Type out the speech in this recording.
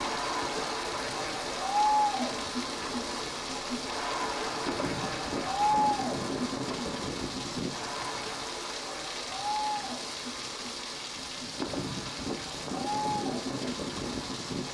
(no speech)